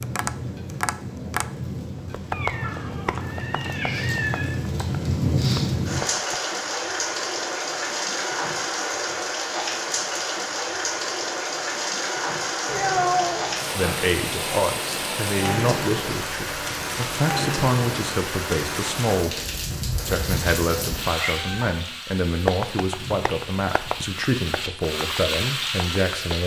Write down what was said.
Then age of arts, and they do not wish to retreat. The facts upon which his hopes were based were small. Jackson had less than 5,000 men, and in the north he was wiped off the map. His retreating before was sudden, and Jackson